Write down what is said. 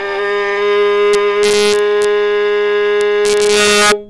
(no speech)